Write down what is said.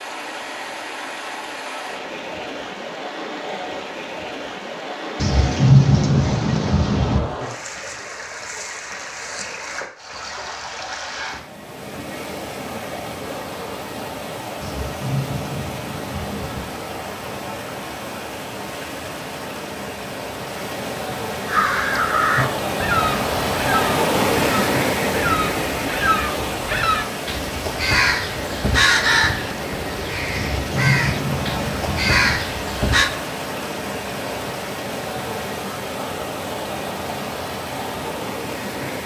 (no speech)